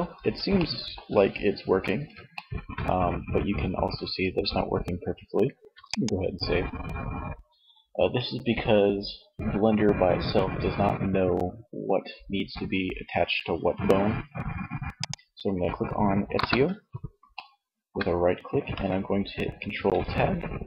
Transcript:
it seems like it's working, but you can also see that it's not working perfectly. Go ahead and save. This is because Blender by itself does not know what needs to be attached to what bone. So I'm going to click on Ezio with a right click, and I'm going to hit Control Tab.